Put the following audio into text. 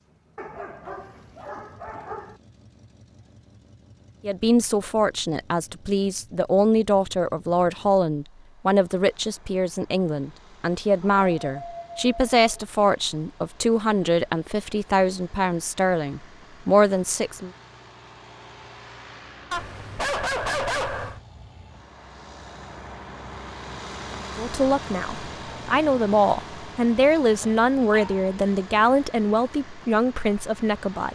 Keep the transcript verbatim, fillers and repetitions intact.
He had been so fortunate as to please the only daughter of Lord Holland, one of the richest peers in England, and he had married her. She possessed a fortune of two hundred and fifty thousand pounds sterling, more than six. Go to look now. I know them all, and there lives none worthier than the gallant and wealthy young Prince of Nekabad.